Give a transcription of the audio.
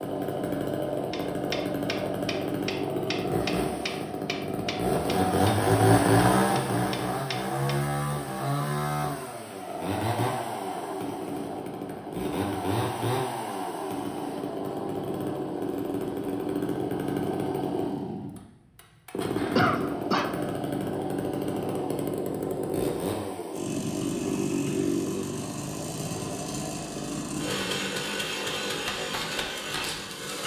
(no speech)